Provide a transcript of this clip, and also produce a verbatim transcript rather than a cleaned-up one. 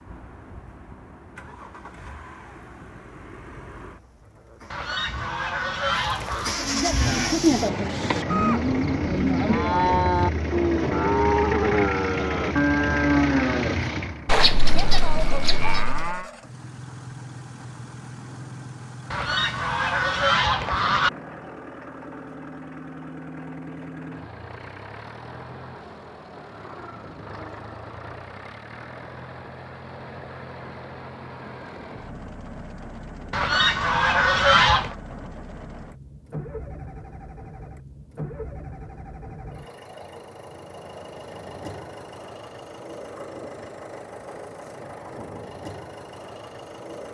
(no speech)